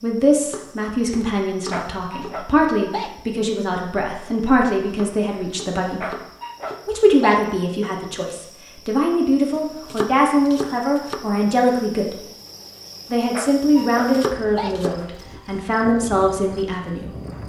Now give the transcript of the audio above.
With this, Matthew's companions stopped talking, partly because she was out of breath, and partly because they had reached the buggy. Which would you rather be if you had the choice? Divinely beautiful, or dazzlingly clever, or angelically good? They had simply rounded a curve in the road, and found themselves in the avenue.